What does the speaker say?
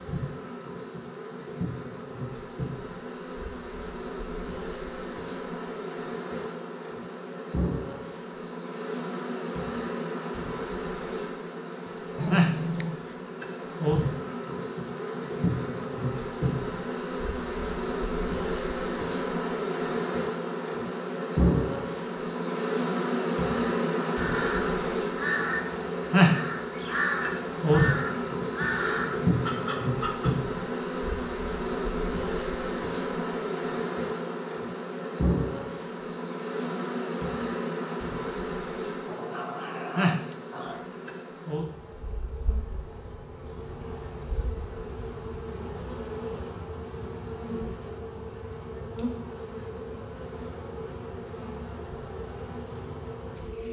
(no speech)